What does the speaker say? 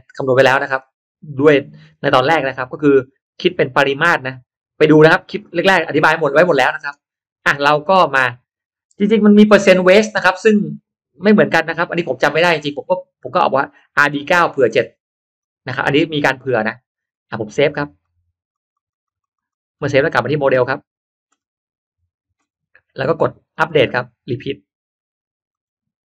คำนวณไปแล้วนะครับด้วยในตอนแรกนะครับก็คือคิดเป็นปริมาตรนะไปดูนะครับคลิปแรกๆอธิบายไว้หมดแล้วนะครับเราก็มาจริงๆมันมีเปอร์เซ็นต์เวสต์นะครับซึ่งไม่เหมือนกันนะครับอันนี้ผมจำไม่ได้จริงผมก็เอาว่า RD9 เผื่อ7นะครับอันนี้มีการเผื่อนะผมเซฟครับเมื่อเซฟแล้วกลับมาที่โมเดลครับแล้วก็กดอัปเดตครับรีพีท